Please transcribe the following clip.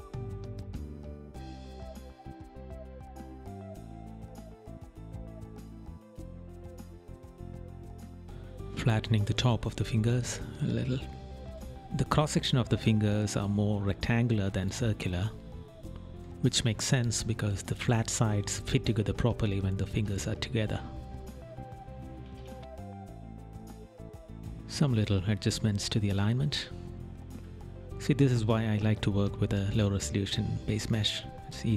Flattening the top of the fingers a little. The cross-section of the fingers are more rectangular than circular, which makes sense because the flat sides fit together properly when the fingers are together. Some little adjustments to the alignment. See, this is why I like to work with a low resolution base mesh. It's easy.